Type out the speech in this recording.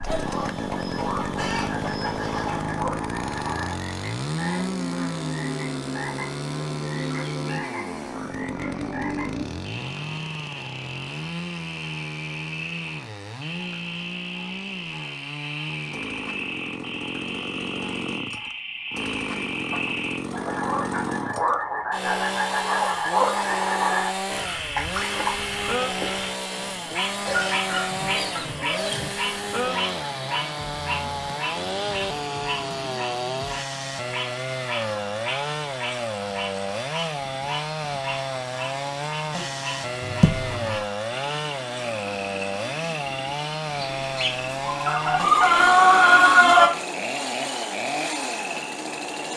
(no speech)